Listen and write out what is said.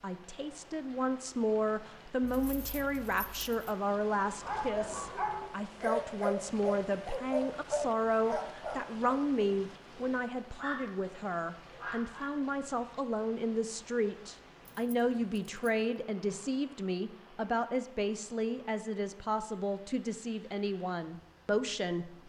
I tasted once more the momentary rapture of our last kiss. I felt once more the pang of sorrow that wrung me when I had parted with her and found myself alone in the street. I know you betrayed and deceived me about as basely as it is possible to deceive anyone. Motion